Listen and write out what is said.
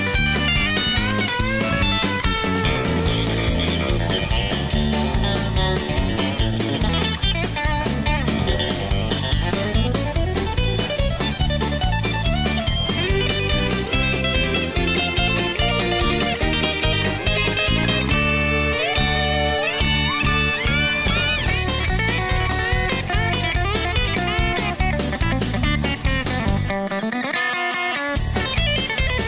(no speech)